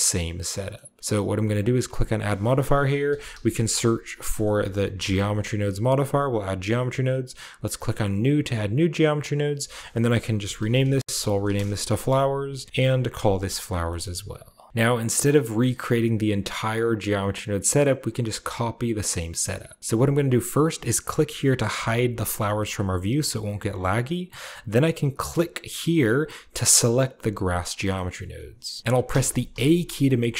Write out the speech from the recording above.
same setup. So what I'm going to do is click on add modifier here. We can search for the geometry nodes modifier. We'll add geometry nodes. Let's click on new to add new geometry nodes. And then I can just rename this. So I'll rename this to flowers and call this flowers as well. Now, instead of recreating the entire geometry node setup, we can just copy the same setup. So what I'm going to do first is click here to hide the flowers from our view so it won't get laggy. Then I can click here to select the grass geometry nodes. And I'll press the A key to make